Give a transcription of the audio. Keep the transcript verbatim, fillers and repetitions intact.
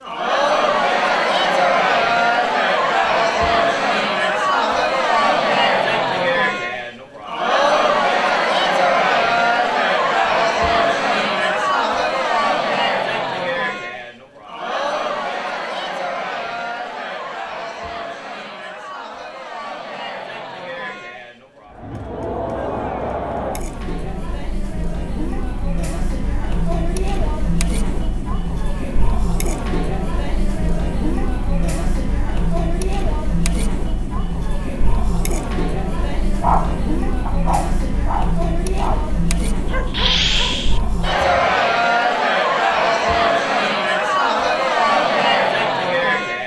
(no speech)